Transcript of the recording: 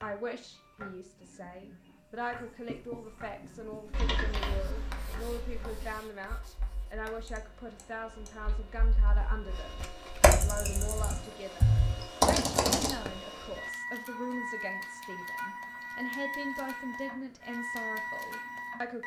I wish, he used to say, that I could collect all the facts and all the things in the world, and all the people who found them out, and I wish I could put 1,000 pounds of gunpowder under them, and blow them all up together. Rachel had known, of course, of the rumours against Stephen, and had been both indignant and sorrowful. I could